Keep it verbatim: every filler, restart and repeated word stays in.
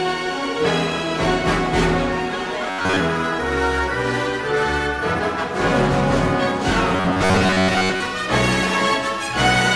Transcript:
(no speech)